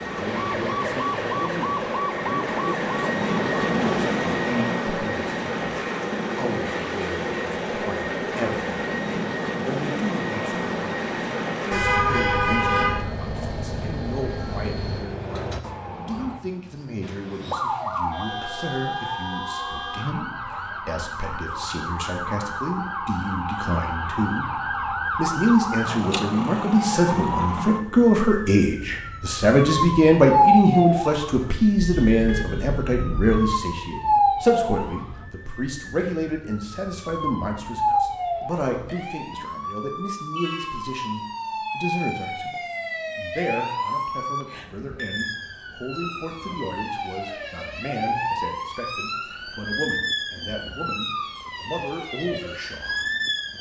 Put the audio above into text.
最近最近工作换了2份工作，我每天都在上班，it's pretty crazy. It's getting a little quiet here. Do you think the major would listen to you, sir, if you spoke to him? Asked Pedgift Senior sarcastically. Do you decline too? Miss Neely's answer was a remarkably sensible one for a girl of her age. The savages began by eating human flesh to appease the demands of an appetite rarely satiated. Subsequently, the priest regulated and satisfied the monstrous custom. But I do think, Mr. Armadale, that Miss Neely's position deserves our sympathy. There, on a platform at the further end, holding forth to the audience, was not a man, as I had expected, but a woman, and that woman, Mother Oldershaw.